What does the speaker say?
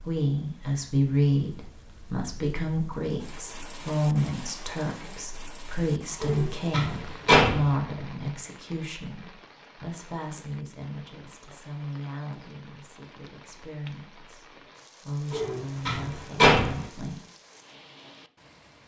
We, as we read, must become Greeks, Romans, Turks, priest and king, martyr and executioner. Let's fasten these images to some reality in the secret experience, or we shall learn nothing, frankly.